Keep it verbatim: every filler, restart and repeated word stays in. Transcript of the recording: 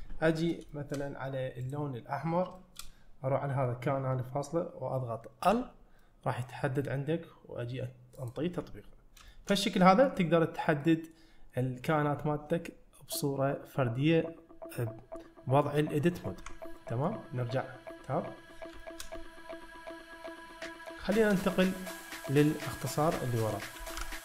اجي مثلا على اللون الاحمر، اروح على هذا كان هذه فاصله واضغط ال، راح يتحدد عندك واجي انطي تطبيق. فالشكل هذا تقدر تحدد الكائنات مالتك بصوره فرديه بوضع الايديت مود. تمام، نرجع تاب، خلينا ننتقل للاختصار اللي وراه.